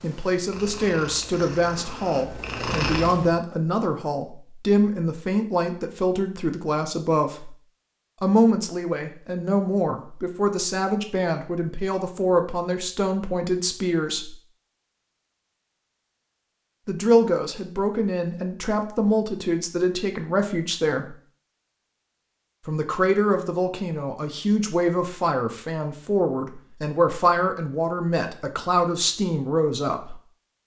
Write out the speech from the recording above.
In place of the stairs stood a vast hall, and beyond that another hall, dim in the faint light that filtered through the glass above. A moment's leeway, and no more, before the savage band would impale the four upon their stone-pointed spears. The Drilgos had broken in and trapped the multitudes that had taken refuge there. From the crater of the volcano a huge wave of fire fanned forward, and where fire and water met, a cloud of steam rose up.